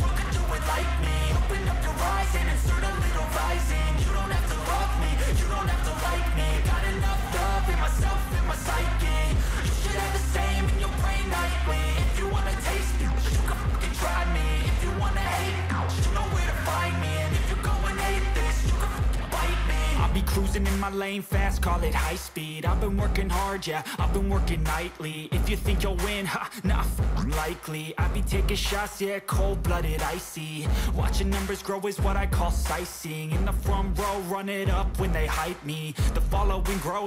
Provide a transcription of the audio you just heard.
You can do it like me. Open up your eyes and insert a little rising. You don't have to love me, you don't have to like me. Got enough love in myself and my psyche. You should have the same in your brain nightly. If you wanna taste me, you can fucking try me. If you wanna hate, you know where to find me. And if you go and hate this, you can fucking bite me. I'll be cruising in my lane fast, call it high speed. I've been working hard, yeah, I've been working nightly. If you think you'll win, ha, nah, likely. I be taking shots, yeah, cold-blooded, icy. Watching numbers grow is what I call sightseeing. In the front row, run it up when they hype me. The following grows.